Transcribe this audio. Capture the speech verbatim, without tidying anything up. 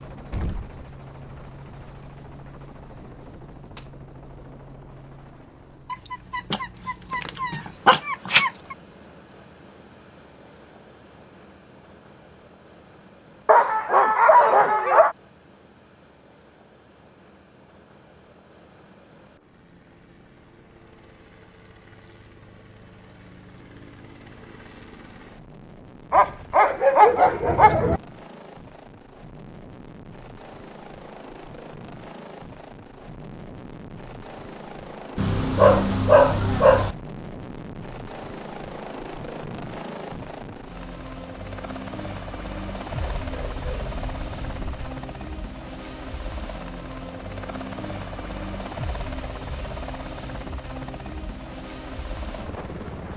(no speech)